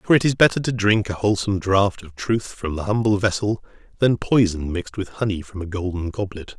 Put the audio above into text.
For it is better to drink a wholesome draught of truth from the humble vessel than poison mixed with honey from a golden goblet.